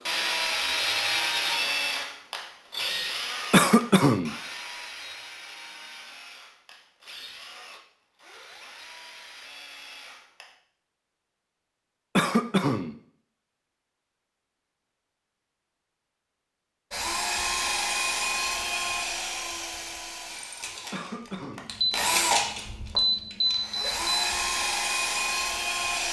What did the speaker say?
(no speech)